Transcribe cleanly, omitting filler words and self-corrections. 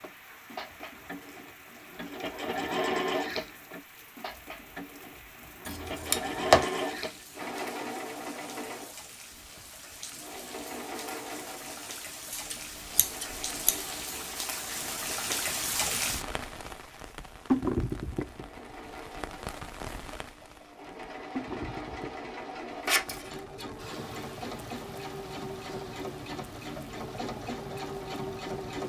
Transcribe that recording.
(no speech)